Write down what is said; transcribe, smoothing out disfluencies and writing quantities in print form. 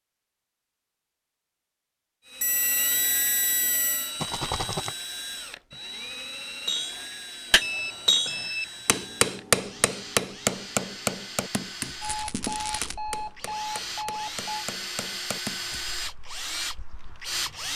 (no speech)